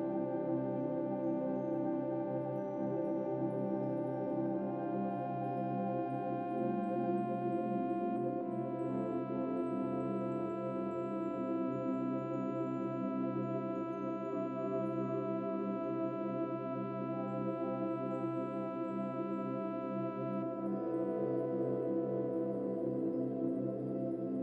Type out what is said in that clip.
(no speech)